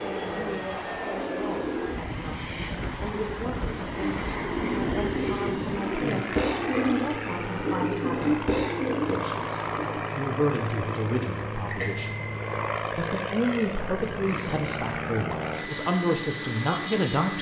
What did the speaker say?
Nossa, sabe? Nossa, dann wird wirklich tatsächlich mental von der Brille even besser in Freiheitszivilisation. Reverting to his original proposition, that the only perfectly satisfactory life was under a system not yet adopted